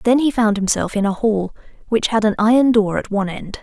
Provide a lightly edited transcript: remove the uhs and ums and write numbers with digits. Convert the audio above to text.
Then he found himself in a hall, which had an iron door at one end.